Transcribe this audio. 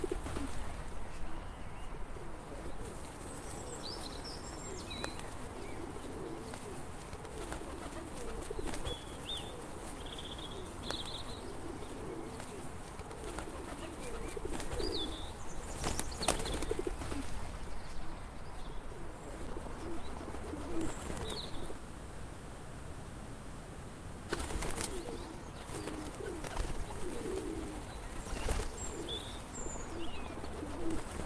(no speech)